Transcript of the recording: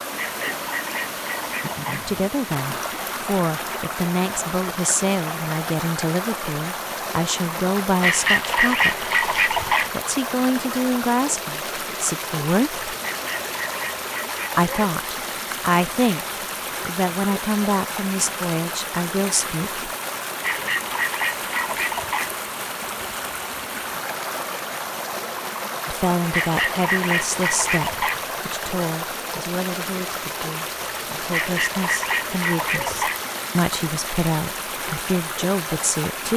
Together then, for if the next boat has sailed when I get into Liverpool, I shall go by a Scotch packet. What's he going to do in Glasgow? Seek for work? I think that when I come back from this voyage, I will speak. I fell into that heavy, listless step which told as well as words could do of hopelessness and weakness. Much he was put out, and feared Job would see it too.